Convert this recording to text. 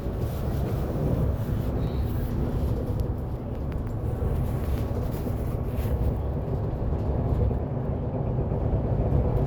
(no speech)